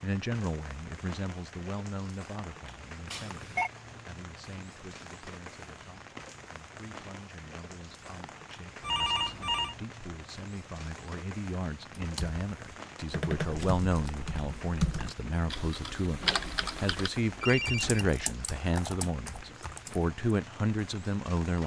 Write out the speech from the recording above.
In a general way, it resembles the well-known Nevada palm in Yosemite, having the same twisted appearance of a top, and three plunge and numberless column-shaped grasses into deep pools 75 or 80 yards in diameter, these of which are well known in California as the Mariposa tulip, has received great consideration at the hands of the Mormons, for to it hundreds of them owe their